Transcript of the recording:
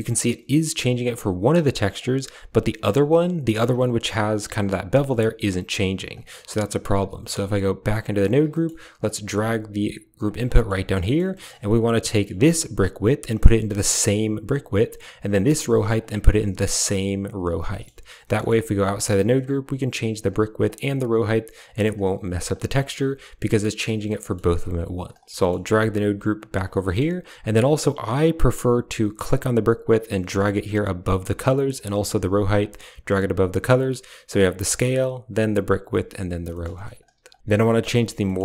you can see it is changing it for one of the textures, but the other one which has kind of that bevel there isn't changing. So that's a problem. So if I go back into the node group, let's drag the group input right down here, and we want to take this brick width and put it into the same brick width, and then this row height and put it in the same row height. That way, if we go outside the node group, we can change the brick width and the row height, and it won't mess up the texture because it's changing it for both of them at once. So I'll drag the node group back over here, and then also I prefer to click on the brick width and drag it here above the colors, and also the row height, drag it above the colors. So we have the scale, then the brick width, and then the row height. Then I want to change the